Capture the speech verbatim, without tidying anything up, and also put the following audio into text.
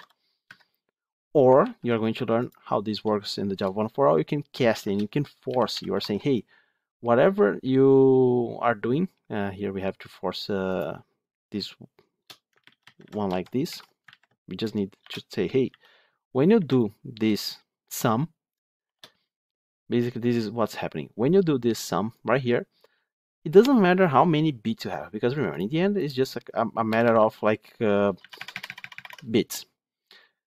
Or you're going to learn how this works in the Java one for all. You can cast it and you can force. You are saying, hey, whatever you are doing, uh, here we have to force uh, this one like this. We just need to say, hey, when you do this sum, basically this is what's happening. When you do this sum right here, it doesn't matter how many bits you have, because remember, in the end, it's just a, a matter of like uh, bits.